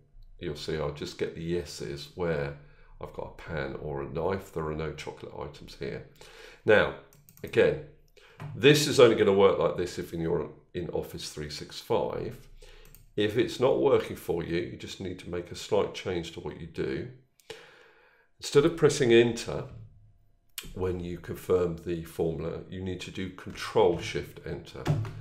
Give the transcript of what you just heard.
you'll see I'll just get the yeses where I've got a pan or a knife. There are no chocolate items here. Now, again, this is only going to work like this if you're in Office 365. If it's not working for you, you just need to make a slight change to what you do. Instead of pressing Enter when you confirm the formula, you need to do Control-Shift-Enter.